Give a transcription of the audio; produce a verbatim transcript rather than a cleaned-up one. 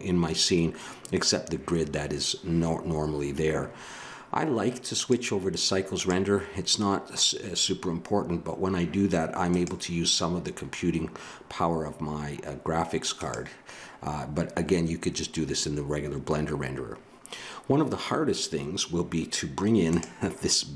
in my scene, except the grid that is no normally there. I like to switch over to Cycles Render. It's not super important, but when I do that, I'm able to use some of the computing power of my uh, graphics card. Uh, but again, you could just do this in the regular Blender renderer. One of the hardest things will be to bring in this